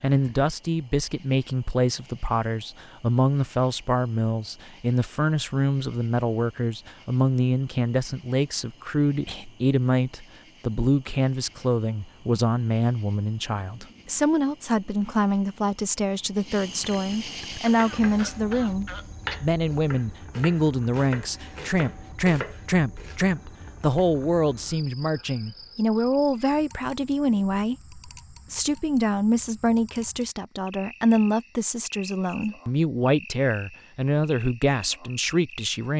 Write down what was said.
And in the dusty, biscuit-making place of the potters, among the felspar mills, in the furnace rooms of the metal workers, among the incandescent lakes of crude Edomite, the blue canvas clothing was on man, woman, and child. Someone else had been climbing the flight of stairs to the 3rd story, and now came into the room. Men and women mingled in the ranks. Tramp, tramp, tramp, tramp. The whole world seemed marching. You know, we're all very proud of you anyway. Stooping down, Mrs. Burney kissed her stepdaughter and then left the sisters alone. Mute white terror, and another who gasped and shrieked as she ran.